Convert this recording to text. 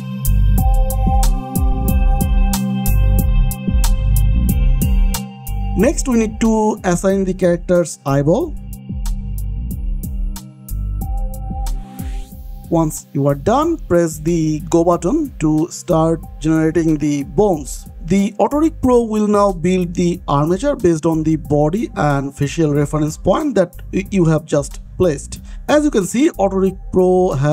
Next, we need to assign the character's eyeball. Once you are done, press the Go button to start generating the bones. The Autorig Pro will now build the armature based on the body and facial reference point that you have just placed. As you can see, Autorig Pro has